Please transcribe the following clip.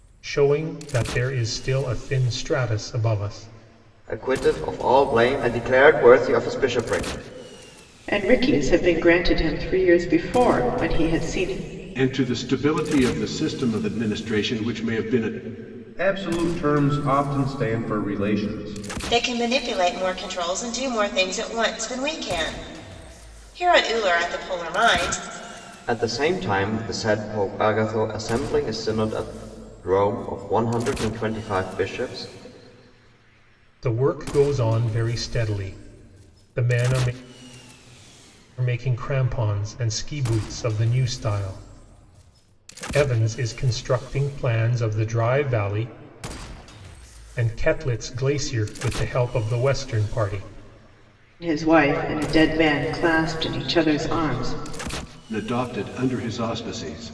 showing that there is still a thin stratus above us. Acquitted of all blame and declared worthy of his bishopric. Enriquez had been granted him 3 years before, when he had seen it. And to the stability of the system of administration which may have been Absolute terms often stand for relations. They can manipulate more controls and do more things at once than we can. Here on Uller at the Polar Mind. At the same time, the said Pope Agatho assembling a synod at Rome of 125 bishops. The work goes on very steadily. The men are making crampons and ski boots of the new style. Evans is constructing plans of the Dry Valley and Kettlitz Glacier with the help of the Western Party. His wife and a dead man clasped in each other's arms. And adopted under his auspices.